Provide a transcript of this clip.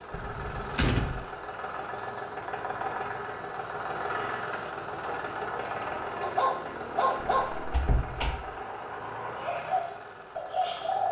(no speech)